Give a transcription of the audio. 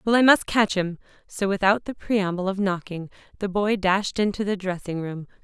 Well, I must catch him." So without the preamble of knocking, the boy dashed into the dressing room,